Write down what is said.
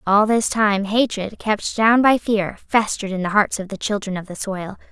All this time hatred, kept down by fear, festered in the hearts of the children of the soil,